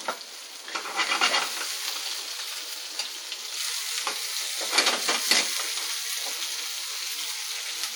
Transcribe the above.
(no speech)